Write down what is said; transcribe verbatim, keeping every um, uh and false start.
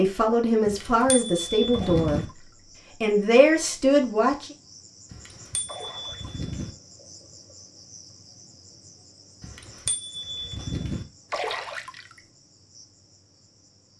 They followed him as far as the stable door, and there stood watching.